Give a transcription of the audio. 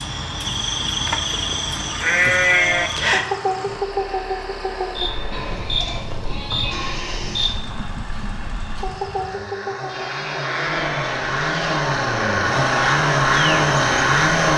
(no speech)